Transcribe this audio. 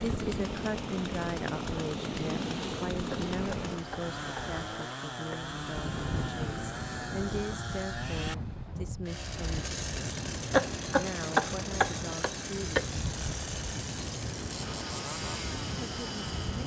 This is a cut-and-dried operation that requires a limited resource for careful cooking and developing the cheese, and is therefore dismissed from the discussion. Now, what are the dog's duties? Okay, Mr. Smith.